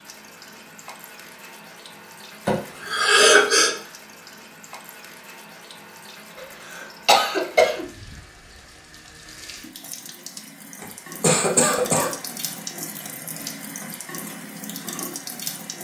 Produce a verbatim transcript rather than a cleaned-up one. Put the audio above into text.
(no speech)